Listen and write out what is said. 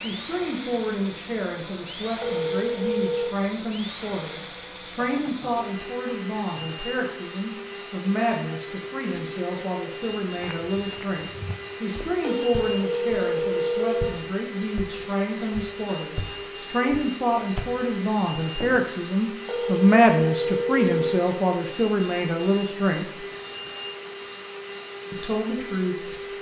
He strained forward in the chair until the sweat and great beads sprang from his forehead. Trained in thought and toward his bonds and paroxysms of madness to free himself while there still remained a little strength. He strained forward in the chair until the sweat and great beads sprang from his forehead. Trained in thought and toward his bonds and paroxysms of madness to free himself while there still remained a little strength. He told the truth.